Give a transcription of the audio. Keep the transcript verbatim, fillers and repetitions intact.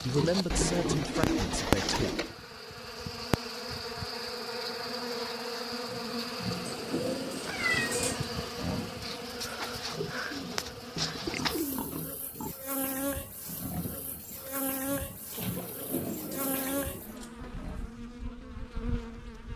He remembered certain fragments of their talk.